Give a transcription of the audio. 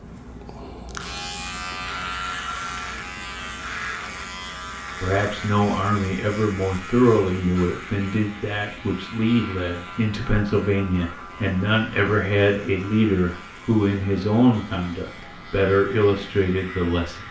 Perhaps no army ever more thoroughly knew it than did that which Lee led into Pennsylvania, and none ever had a leader who in his own conduct better illustrated the lesson.